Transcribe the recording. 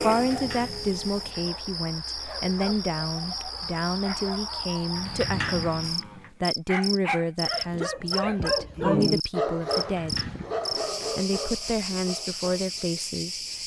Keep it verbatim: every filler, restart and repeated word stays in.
Far into that dismal cave he went, and then down, down until he came to Acheron, that dim river that has beyond it only the people of the dead. And they put their hands before their faces,